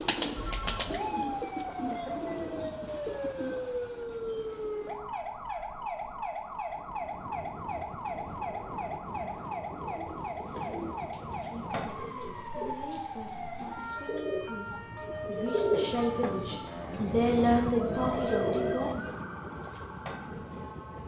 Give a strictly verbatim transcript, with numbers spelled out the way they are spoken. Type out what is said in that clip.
Village. There learn the party of the God.